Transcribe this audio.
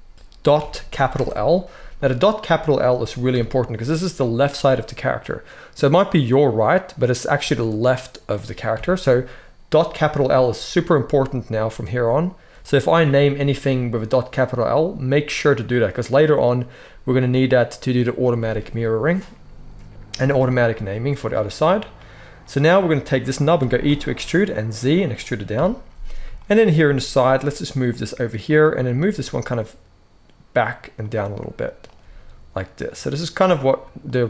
dot capital L. Now the dot capital L is really important because this is the left side of the character. So it might be your right, but it's actually the left of the character. So dot capital L is super important now from here on. So if I name anything with a dot capital L, make sure to do that, because later on we're going to need that to do the automatic mirroring and automatic naming for the other side. So now we're going to take this knob and go E to extrude and Z and extrude it down. And then here on the side, let's just move this over here and then move this one kind of back and down a little bit like this. So this is kind of what the